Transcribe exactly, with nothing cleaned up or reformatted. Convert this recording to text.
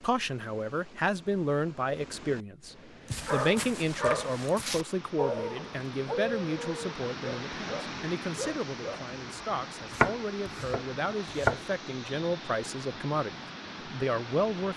Caution, however, has been learned by experience. The banking interests are more closely coordinated and give better mutual support than in the past, and a considerable decline in stocks has already occurred without as yet affecting general prices of commodities. They are well worth